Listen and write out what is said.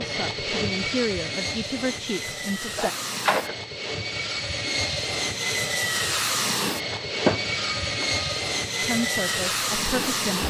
up to the interior of each of her cheeks in succession. Tongue surface, a perfect dimple.